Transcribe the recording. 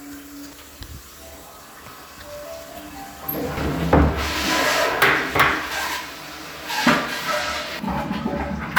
(no speech)